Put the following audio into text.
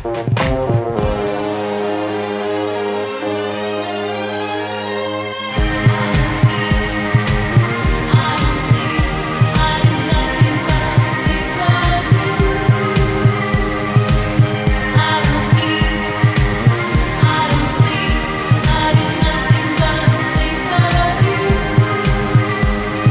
(no speech)